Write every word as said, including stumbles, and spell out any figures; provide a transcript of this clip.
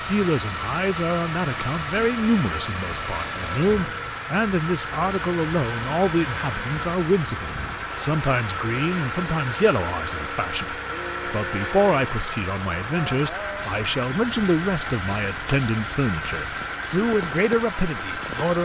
Dealers in eyes are on that account very numerous in most parts of the moon, and in this article alone all the inhabitants are whimsical. Sometimes green and sometimes yellow eyes are the fashion. But before I proceed on my adventures, I shall mention the rest of my attendant furniture. Do with greater rapidity, in order